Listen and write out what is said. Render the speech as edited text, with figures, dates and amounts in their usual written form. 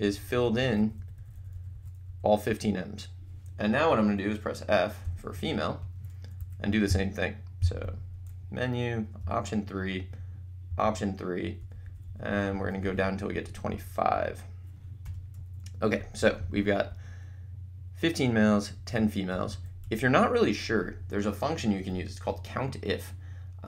is filled in all 15 M's. And now what I'm going to do is press F for female and do the same thing. So menu, option 3, and we're going to go down until we get to 25. Okay, so we've got 15 males, 10 females. If you're not really sure, there's a function you can use. It's called COUNTIF.